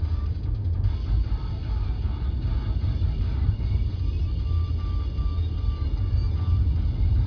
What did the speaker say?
(no speech)